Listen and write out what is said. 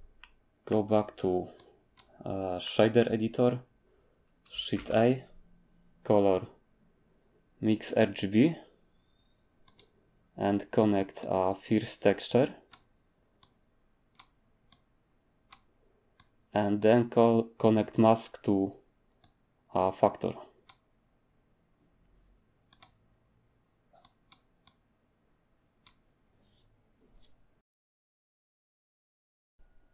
Go back to shader editor, Shift A, color, mix RGB, and connect a first texture, and then connect mask to a factor.